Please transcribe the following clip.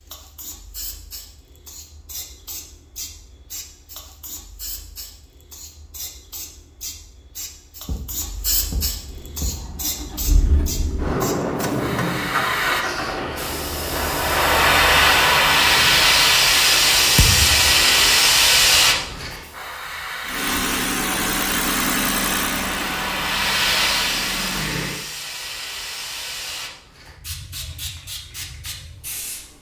(no speech)